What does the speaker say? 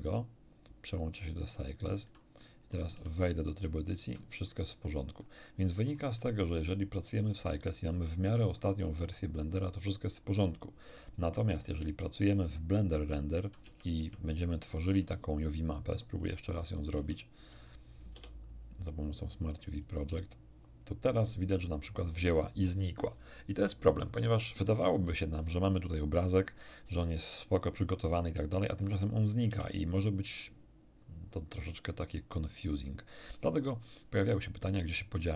go, przełączę się do Cycles i teraz wejdę do trybu edycji, wszystko jest w porządku. Więc wynika z tego, że jeżeli pracujemy w Cycles i mamy w miarę ostatnią wersję Blendera, to wszystko jest w porządku. Natomiast jeżeli pracujemy w Blender Render i będziemy tworzyli taką UV mapę, spróbuję jeszcze raz ją zrobić za pomocą Smart UV Project, to teraz widać, że na przykład wzięła i znikła. I to jest problem, ponieważ wydawałoby się nam, że mamy tutaj obrazek, że on jest spoko przygotowany i tak dalej, a tymczasem on znika i może być to troszeczkę takie confusing. Dlatego pojawiały się pytania, gdzie się podziała